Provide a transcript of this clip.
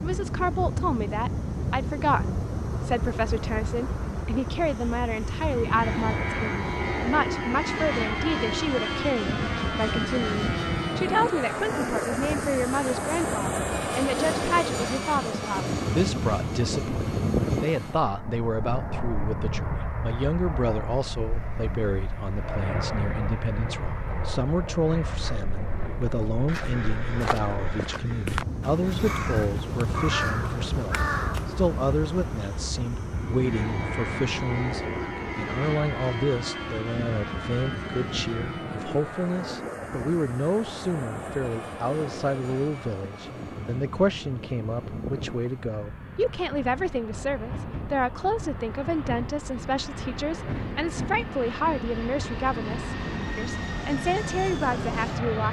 Mrs. Carbolt told me that. I'd forgotten, said Professor Tennyson, and he carried the matter entirely out of Margaret's hands. Much, much further indeed than she would have carried it, by continuing. She tells me that Quincyport was named for your mother's grandfather, and that Judge Paget was your father's father. This brought disappointment. They had thought they were about through with the jury. My younger brother also lay buried on the plains near Independence Rock. Some were trolling for salmon, with a lone Indian in the bow of each canoe. Others with poles were fishing for smelt. Still others with nets seemed waiting for fishermen's luck. And underlying all this, there ran a vent of good cheer, of hopefulness. But we were no sooner fairly out of sight of the little village than the question came up which way to go. You can't leave everything to servants. There are clothes to think of, and dentists and special teachers, and it's frightfully hard to get a nursery governess, and sanitary rugs that have to be washed.